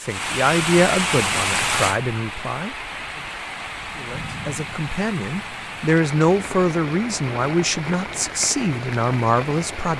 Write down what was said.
"Think the idea a good one," I cried in reply. "As a companion, there is no further reason why we should not succeed in our marvelous project."